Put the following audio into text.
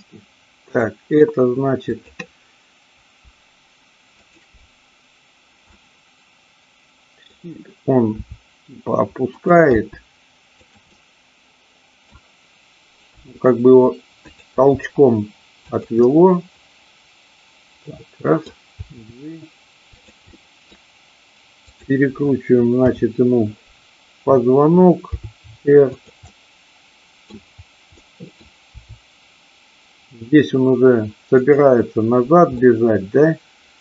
Так, это значит он опускает, как бы его толчком отвело. Так, раз, две. Перекручиваем, значит, ему позвонок R. Здесь он уже собирается назад бежать, да?